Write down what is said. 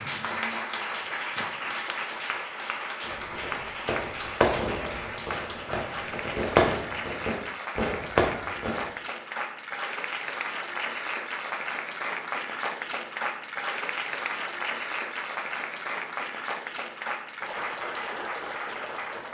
(no speech)